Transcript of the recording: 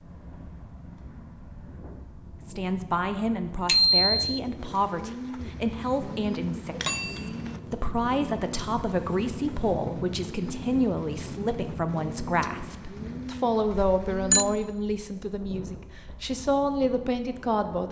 Stands by him in prosperity and poverty, in health and in sickness. The prize at the top of a greasy pole which is continually slipping from one's grasp. To follow the opera nor even listen to the music. She saw only the painted cardboard